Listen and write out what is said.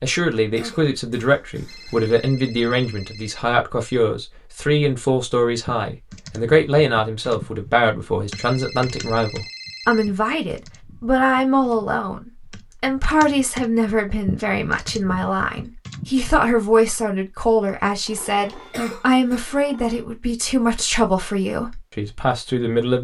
Assuredly, the exquisites of the directory would have envied the arrangement of these high-art coiffures, 3 and 4 stories high, and the great Leonard himself would have bowed before his transatlantic rival. I'm invited, but I'm all alone, and parties have never been very much in my line. He thought her voice sounded colder as she said, I am afraid that it would be too much trouble for you. She's passed through the middle of